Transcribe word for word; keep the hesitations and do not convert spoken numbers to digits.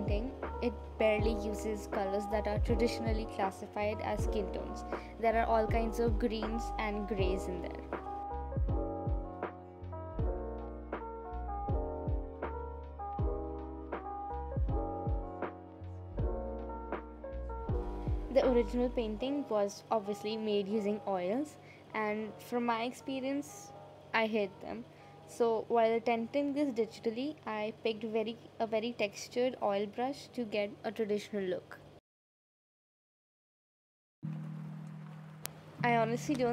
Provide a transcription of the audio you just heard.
painting, it barely uses colors that are traditionally classified as skin tones. There are all kinds of greens and greys in there. The original painting was obviously made using oils, and from my experience, I hate them. So while attempting this digitally, I picked very a very textured oil brush to get a traditional look. I honestly don't